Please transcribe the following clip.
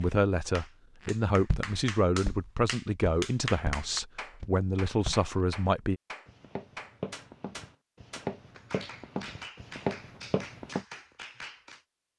with her letter, in the hope that Mrs. Rowland would presently go into the house, when the little sufferers might be.